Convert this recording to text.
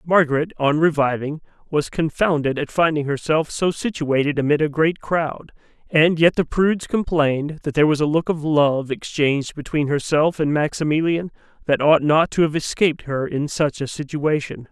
Margaret, on reviving, was confounded at finding herself so situated amid a great crowd, and yet the prudes complained that there was a look of love exchanged between herself and Maximilian that ought not to have escaped her in such a situation.